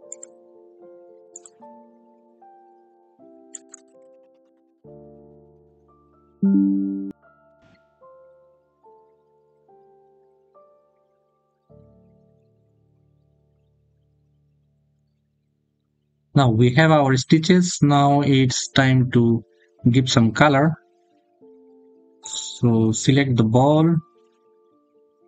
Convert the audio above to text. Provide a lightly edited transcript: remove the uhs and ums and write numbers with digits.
Now we have our stitches. Now it's time to give some color. So select the ball